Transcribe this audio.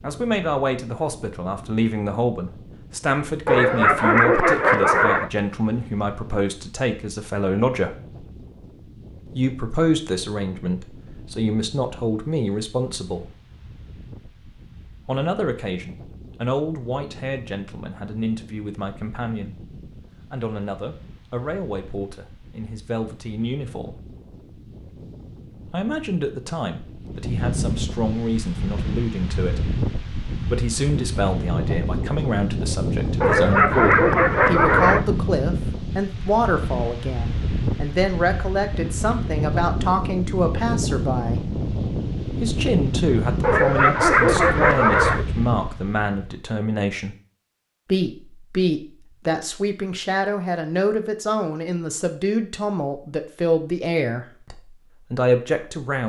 As we made our way to the hospital after leaving the Holborn, Stamford gave me a few more particulars about the gentleman whom I proposed to take as a fellow lodger. "You proposed this arrangement, so you must not hold me responsible." On another occasion, an old white-haired gentleman had an interview with my companion, and on another, a railway porter in his velveteen uniform. I imagined at the time that he had some strong reason for not alluding to it, but he soon dispelled the idea by coming round to the subject of his own accord. He recalled the cliff and waterfall again, and then recollected something about talking to a passer-by. His chin, too, had the prominence and squareness which mark the man of determination. Beat. That sweeping shadow had a note of its own in the subdued tumult that filled the air. And I object to row